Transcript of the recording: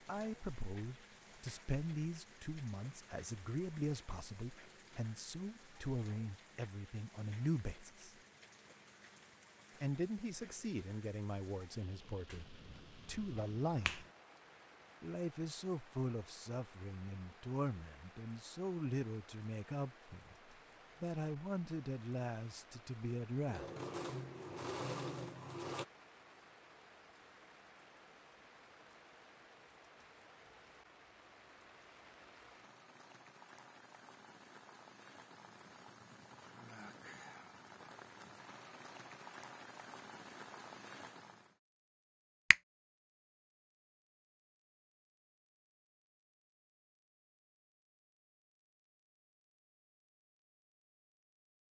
I propose to spend these 2 months as agreeably as possible, and so to arrange everything on a new basis." And didn't he succeed in getting my warts in his portrait? To the life. "Life is so full of suffering and torment, and so little to make up for, that I wanted at last to be at rest."